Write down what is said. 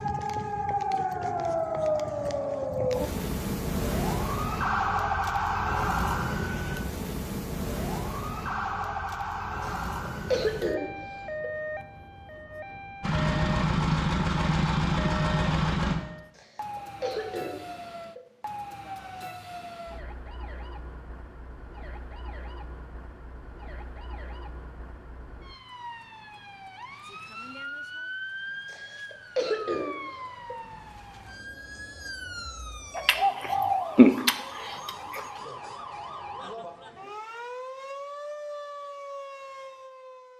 (no speech)